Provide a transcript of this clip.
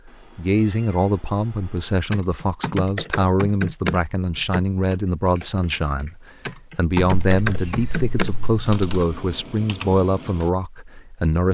gazing at all the pomp and procession of the foxgloves towering amidst the bracken and shining red in the broad sunshine, and beyond them into deep thickets of close undergrowth where springs boil up from the rock and nourish